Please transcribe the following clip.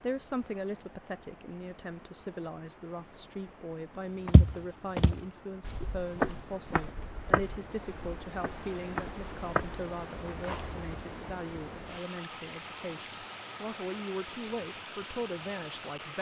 There is something a little pathetic in the attempt to civilize the rough street boy by means of the refining influence he earns in fossils, and it is difficult to help feeling that Miss Carpenter rather overestimated the value of elementary education. Luckily you were too late, for Toto vanished like